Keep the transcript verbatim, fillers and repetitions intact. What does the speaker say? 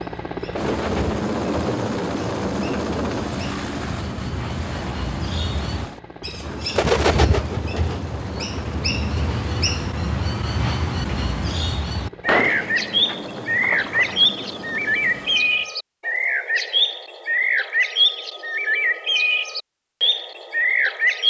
(no speech)